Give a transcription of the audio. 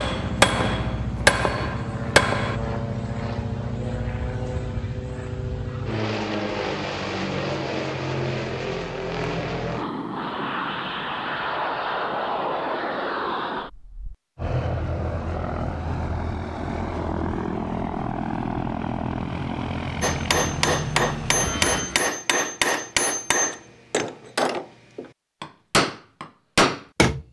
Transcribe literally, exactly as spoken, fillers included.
(no speech)